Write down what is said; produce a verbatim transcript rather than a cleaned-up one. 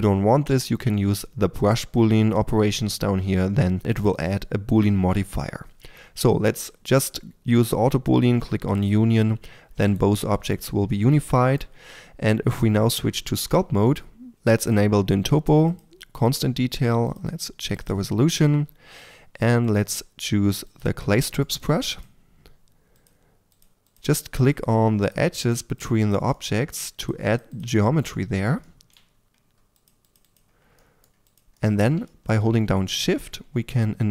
don't want this, you can use the brush boolean operations down here, then it will add a boolean modifier. So let's just use auto boolean, click on union, then both objects will be unified. And if we now switch to sculpt mode, let's enable DynTopo, constant detail, let's check the resolution, and let's choose the clay strips brush. Just click on the edges between the objects to add geometry there. And then by holding down Shift, we can